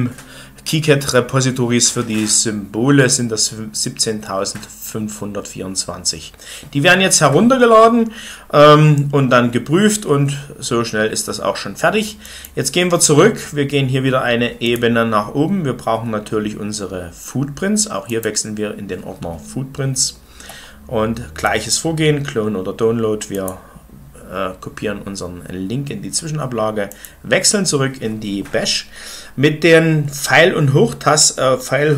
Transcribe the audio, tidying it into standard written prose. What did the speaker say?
KiCad Repositories für die Symbole sind das 17.524. Die werden jetzt heruntergeladen und dann geprüft und so schnell ist das auch schon fertig. Jetzt gehen wir zurück. Wir gehen hier wieder eine Ebene nach oben. Wir brauchen natürlich unsere Footprints. Auch hier wechseln wir in den Ordner Footprints und gleiches Vorgehen, Clone oder Download. Wir kopieren unseren Link in die Zwischenablage, wechseln zurück in die Bash. Mit den Pfeil- und Pfeil